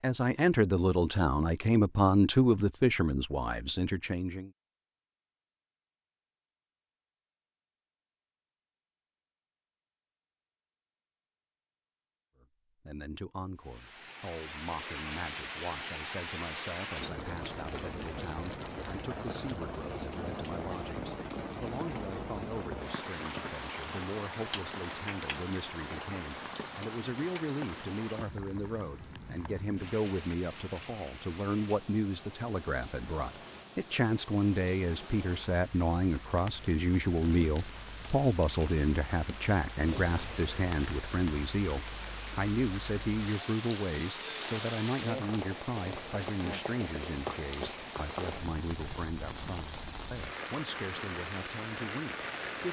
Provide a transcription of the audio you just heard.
As I entered the little town, I came upon 2 of the fishermen's wives interchanging and then to encore. Oh, mocking magic watch, I said to myself as I passed out of the little town and took the seaward road that led to my lodgings. The longer I thought over this strange adventure, the more hopelessly tangled the mystery became, and it was a real relief to meet Arthur in the road and get him to go with me up to the hall to learn what news the telegraph had brought. It chanced one day as Peter sat gnawing a crust, his usual meal, Paul bustled in to have a chat and grasped his hand with friendly zeal. "I knew," said he, "your brutal ways, so that I might not wound your pride by bringing strangers in to gaze. I've left my little friend outside. There, one scarcely will have time to weep.